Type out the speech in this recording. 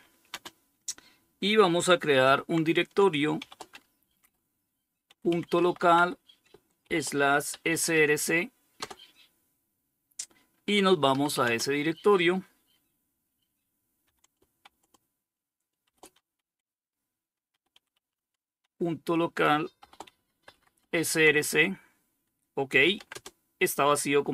Y vamos a crear un directorio .local /src y nos vamos a ese directorio. .local src. Ok, está vacío como